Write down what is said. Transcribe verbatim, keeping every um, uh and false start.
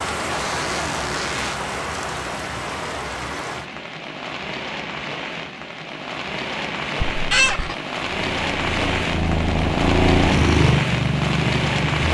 (no speech)